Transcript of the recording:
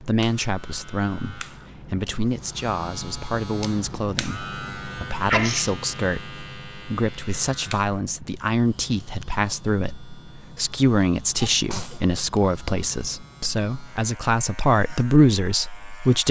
The man-trap was thrown, and between its jaws was part of a woman's clothing, a patterned silk skirt, gripped with such violence that the iron teeth had passed through it, skewering its tissue in a score of places. So, as a class apart, the bruisers, which